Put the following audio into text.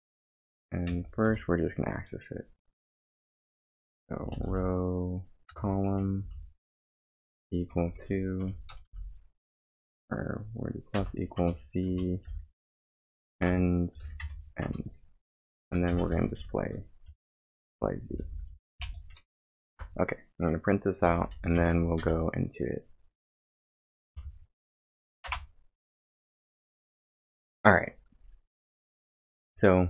And first, we're just going to access it. So row column equal to, or word plus equals C ends, and then we're going to display Z. Okay, I'm going to print this out, and then we'll go into it. All right. So